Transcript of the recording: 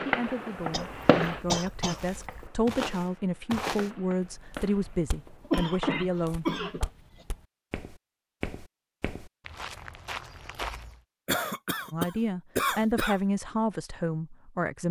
He entered the door and, going up to his desk, told the child in a few cold words that he was busy and wished to be alone. Idea, and of having his harvest home or exhibition.